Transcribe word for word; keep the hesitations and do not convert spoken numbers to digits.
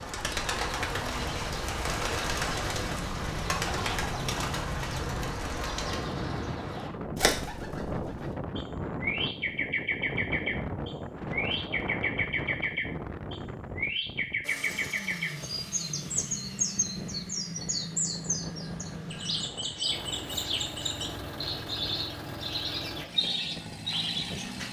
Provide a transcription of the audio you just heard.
(no speech)